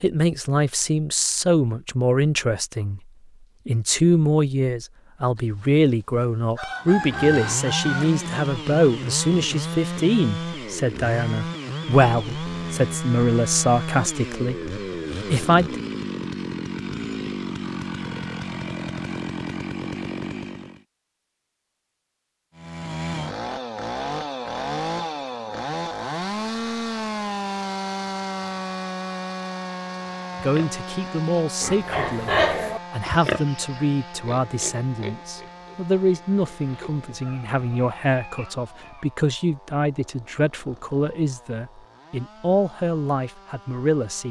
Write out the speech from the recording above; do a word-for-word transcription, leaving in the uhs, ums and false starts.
It makes life seem so much more interesting. In two more years, I'll be really grown up. Ruby Gillis says she needs to have a beau as soon as she's fifteen, said Diana. Well, said Marilla sarcastically, if I... going to keep them all sacredly and have them to read to our descendants. But there is nothing comforting in having your hair cut off because you've dyed it a dreadful colour, is there? In all her life had Marilla seen